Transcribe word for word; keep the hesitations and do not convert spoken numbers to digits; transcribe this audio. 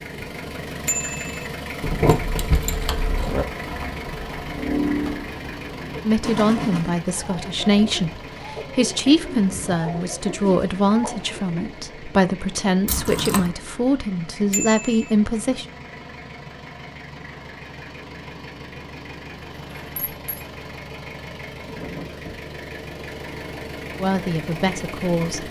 Committed on him by the Scottish nation, his chief concern was to draw advantage from it by the pretence which it might afford him to levy imposition. Worthy of a better cause,